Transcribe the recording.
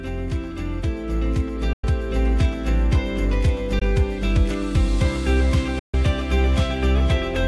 (no speech)